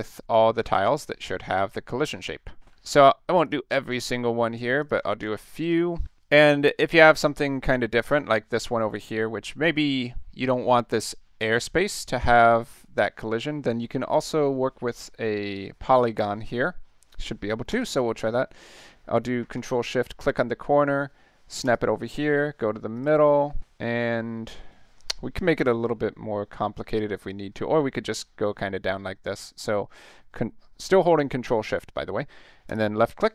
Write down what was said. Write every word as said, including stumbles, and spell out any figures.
with all the tiles that should have the collision shape. So I won't do every single one here, but I'll do a few. And if you have something kind of different, like this one over here, which maybe you don't want this airspace to have that collision, then you can also work with a polygon here. Should be able to, so we'll try that. I'll do Control Shift, click on the corner, snap it over here, go to the middle, and we can make it a little bit more complicated if we need to, or we could just go kind of down like this. So con still holding Control Shift, by the way, and then left click,